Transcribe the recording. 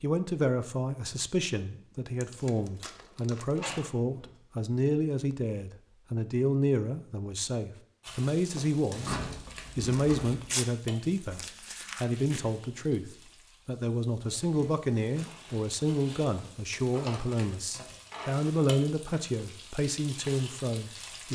He went to verify a suspicion that he had formed and approached the fort as nearly as he dared, and a deal nearer than was safe. Amazed as he was, his amazement would have been deeper had he been told the truth, that there was not a single buccaneer or a single gun ashore on Palomas. Found him alone in the patio, pacing to and fro.